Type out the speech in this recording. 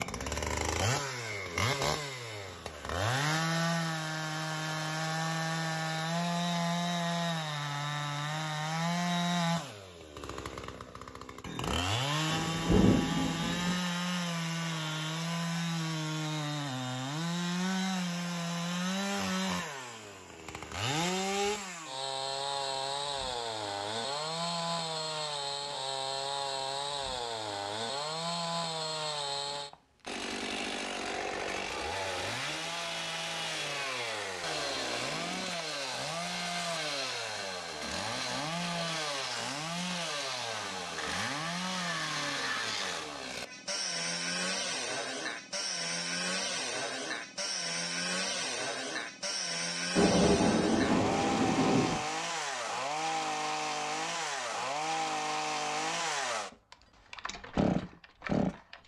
(no speech)